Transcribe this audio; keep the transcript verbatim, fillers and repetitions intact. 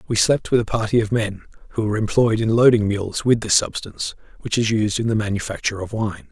We slept with a party of men who were employed in loading mules with this substance, which is used in the manufacture of wine.